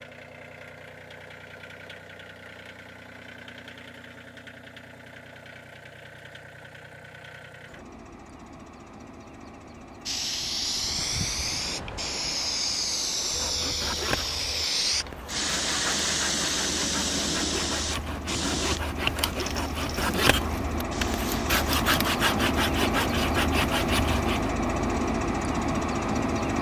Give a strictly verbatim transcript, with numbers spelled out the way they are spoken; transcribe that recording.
(no speech)